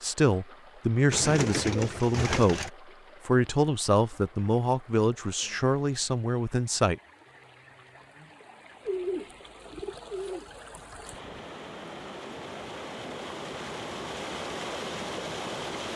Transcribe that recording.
Still, the mere sight of the signal filled him with hope, for he told himself that the Mohawk village was surely somewhere within sight.